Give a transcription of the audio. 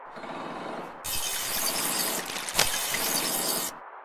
(no speech)